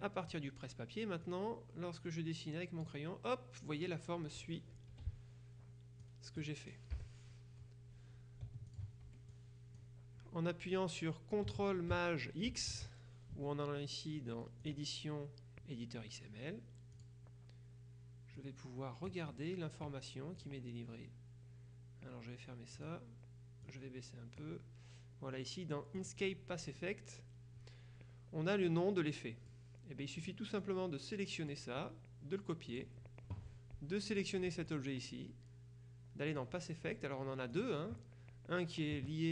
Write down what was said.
À partir du presse-papier, maintenant, lorsque je dessine avec mon crayon, hop, vous voyez, la forme suit ce que j'ai fait. En appuyant sur CTRL Maj X, ou en allant ici dans Édition, Éditeur XML, je vais pouvoir regarder l'information qui m'est délivrée. Alors je vais fermer ça, je vais baisser un peu. Voilà, ici dans Inkscape Path Effect, on a le nom de l'effet. Et bien, il suffit tout simplement de sélectionner ça, de le copier, de sélectionner cet objet ici, d'aller dans Path Effect. Alors on en a deux, hein. Un qui est lié